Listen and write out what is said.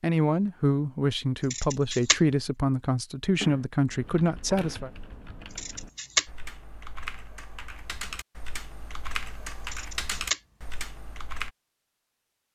Anyone who, wishing to publish a treatise upon the constitution of the country, could not satisfy